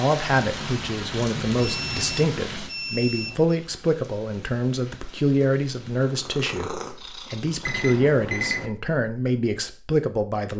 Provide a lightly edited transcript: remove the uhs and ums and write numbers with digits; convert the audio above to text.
Law of habit, which is one of the most distinctive, may be fully explicable in terms of the peculiarities of nervous tissue, and these peculiarities, in turn, may be explicable by the